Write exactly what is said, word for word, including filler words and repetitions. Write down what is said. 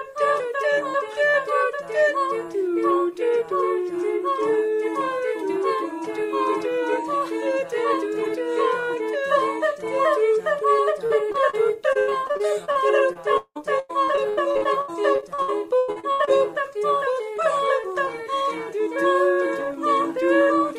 (no speech)